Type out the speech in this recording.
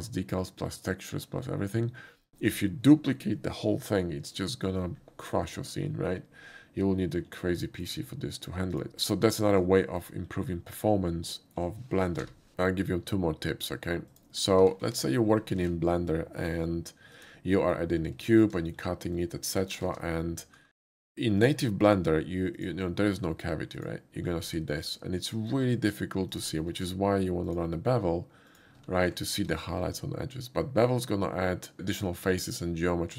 It's decals plus textures plus everything. If you duplicate the whole thing, it's just gonna crush your scene, right? You will need a crazy PC for this to handle it. So that's another way of improving performance of Blender. I'll give you 2 more tips, okay? So let's say you're working in Blender and you are adding a cube and you're cutting it, etc. And in native Blender, you know, there is no cavity, right? You're gonna see this, and it's really difficult to see, which is why you want to run a bevel, right, to see the highlights on the edges. But bevel's gonna add additional faces and geometry